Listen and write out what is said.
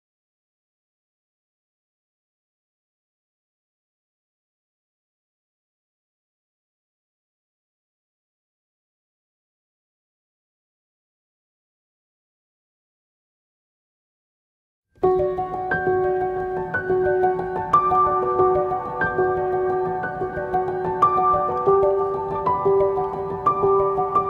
(no speech)